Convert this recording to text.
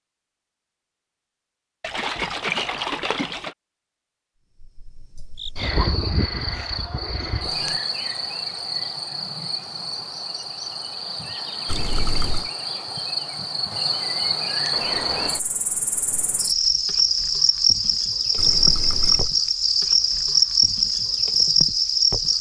(no speech)